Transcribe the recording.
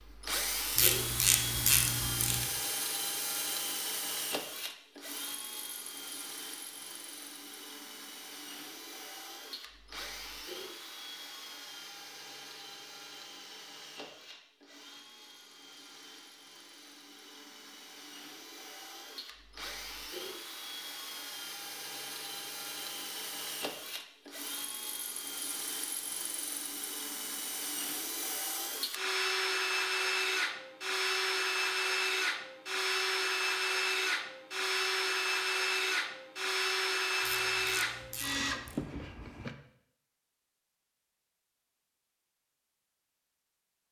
(no speech)